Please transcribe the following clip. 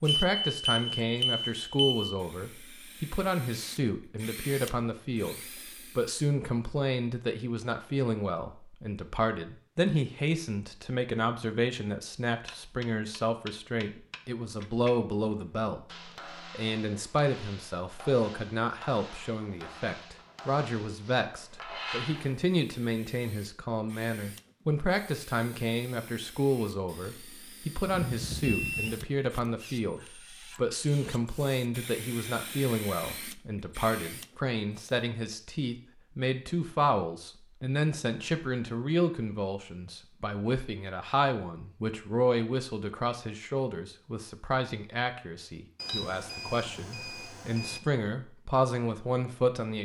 When practice time came after school was over, he put on his suit and appeared upon the field, but soon complained that he was not feeling well, and departed. Then he hastened to make an observation that snapped Springer's self-restraint. It was a blow below the belt, and in spite of himself, Phil could not help showing the effect. Roger was vexed, but he continued to maintain his calm manner. When practice time came after school was over, he put on his suit and appeared upon the field, but soon complained that he was not feeling well, and departed. Crane, setting his teeth, made 2 fouls, and then sent Chipper into real convulsions by whiffing at a high one, which Roy whistled across his shoulders with surprising accuracy. You asked the question, and Springer, pausing with one foot on the